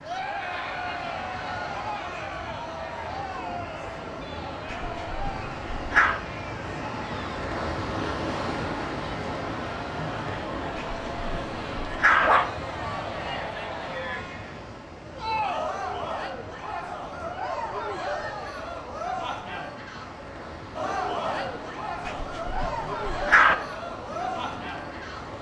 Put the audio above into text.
(no speech)